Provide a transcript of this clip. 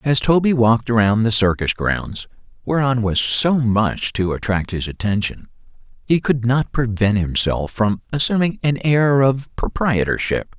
As Toby walked around the circus grounds, whereon was so much to attract his attention, he could not prevent himself from assuming an air of proprietorship.